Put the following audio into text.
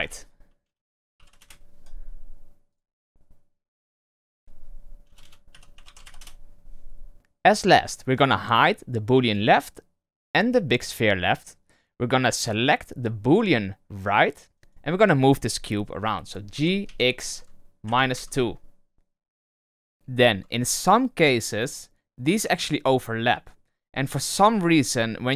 Right. As last, we're gonna hide the Boolean left and the big sphere left. We're gonna select the Boolean right, and we're gonna move this cube around. So gx minus 2. Then, in some cases, these actually overlap. And for some reason, when